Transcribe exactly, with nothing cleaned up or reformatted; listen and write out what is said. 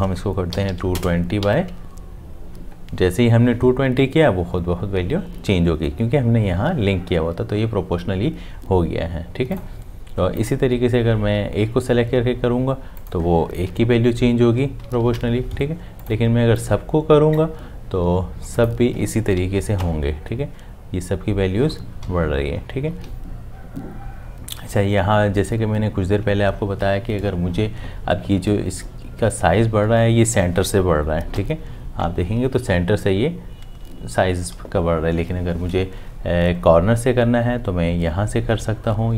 हम इसको करते हैं टू ट्वेंटी बाय, जैसे ही हमने टू ट्वेंटी किया वो खुद ब खुद वैल्यू चेंज होगी क्योंकि हमने यहाँ लिंक किया हुआ था, तो ये प्रोपोर्शनली हो गया है। ठीक है, तो इसी तरीके से अगर मैं एक को सेलेक्ट करके करूँगा तो वो एक की वैल्यू चेंज होगी प्रोपोर्शनली। ठीक है, लेकिन मैं अगर सबको करूँगा तो सब भी इसी तरीके से होंगे। ठीक है, ये सब की वैल्यूज़ बढ़ रही है। ठीक है, अच्छा यहाँ जैसे कि मैंने कुछ देर पहले आपको बताया कि अगर मुझे अब ये जो इसका साइज़ बढ़ रहा है ये सेंटर से बढ़ रहा है। ठीक है, आप देखेंगे तो सेंटर से ये साइज़ का बढ़ रहा है, लेकिन अगर मुझे कॉर्नर से करना है तो मैं यहाँ से कर सकता हूँ,